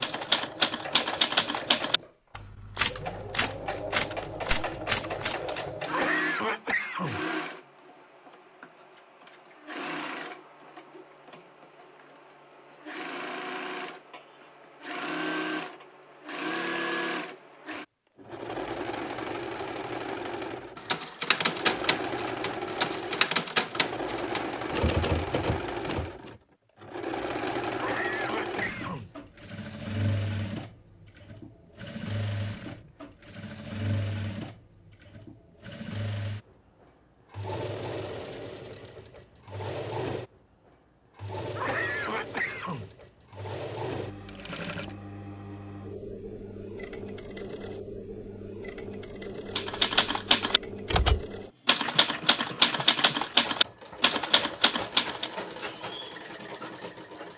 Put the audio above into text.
(no speech)